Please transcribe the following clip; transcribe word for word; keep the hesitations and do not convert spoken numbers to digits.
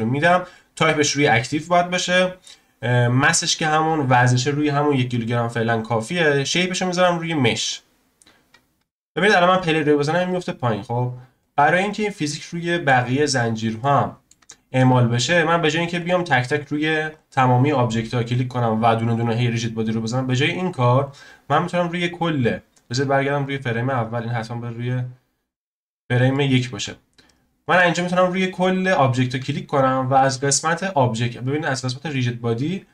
میدم. تایپش روی اکتیو باید باشه. مسش که همون وزنش روی همون یک کیلوگرم فعلا کافیه. شیپش رو میذارم روی مش. ببینید الان من پلی روی بزنم میفته پایین. خب برای اینکه این فیزیک روی بقیه زنجیرها هم اعمال بشه، من به جای اینکه بیام تک تک روی تمامی آبجکت ها کلیک کنم و دونه دونه هی ریجید بادی رو بزنم، به جای این کار من میتونم روی کل بذار برگردم روی فریم اول. این حتما به روی فریم یک باشه. من اینجا میتونم روی کل آبجکت رو کلیک کنم و از قسمت آبجکت، ببینید از قسمت ریجید بادی